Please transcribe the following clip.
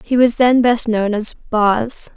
He was then best known as Boz.